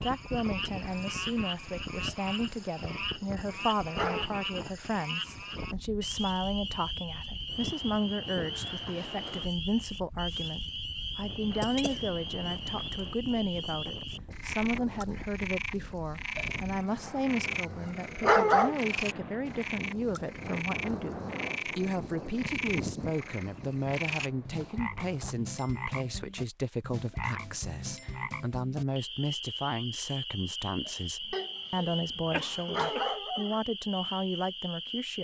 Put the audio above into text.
Jack Wilmington and Miss Sue Northwick were standing together near her father and a party of her friends, and she was smiling and talking at him. Mrs. Munger urged with the effect of invincible argument: "I've been down in the village, and I've talked to a good many about it. Some of them hadn't heard of it before, and I must say, Miss Kilburn, that people generally take a very different view of it from what you do." "You have repeatedly spoken of the murder having taken place in some place which is difficult of access, and under most mystifying circumstances." Hand on his boy's shoulder. "We wanted to know how you liked the Mercutio."